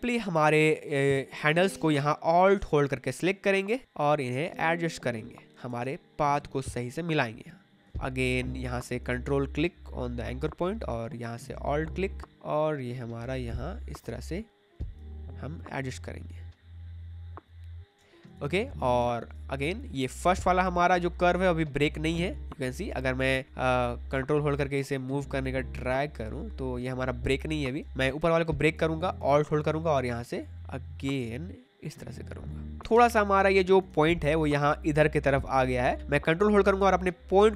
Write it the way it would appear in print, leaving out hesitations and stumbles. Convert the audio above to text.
हमारे हैंडल्स को यहाँ ऑल्ट होल्ड करके सिलेक्ट करेंगे और इन्हें एडजस्ट करेंगे, हमारे पाथ को सही से मिलाएंगे। अगेन यहाँ से control click on the anchor point और यहाँ से ऑल्ट क्लिक, और ये हमारा यहाँ इस तरह से हम एडजस्ट करेंगे। ओके, और अगेन ये फर्स्ट वाला हमारा जो कर्व है अभी ब्रेक नहीं है, यू कैन सी। अगर मैं कंट्रोल होल्ड करके इसे मूव करने का ट्राई करूं तो ये हमारा ब्रेक नहीं है अभी। मैं ऊपर वाले को ब्रेक करूंगा, ऑल्ट होल्ड करूंगा और यहाँ से अगेन इस तरह से करूंगा। थोड़ा सा हमारा ये जो पॉइंट है वो यहाँ इधर की तरफ आ गया है। मैं कंट्रोल होल्ड करूंगा और अपने पॉइंट